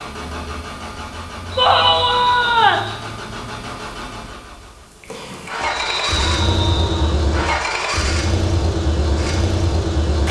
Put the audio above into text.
(no speech)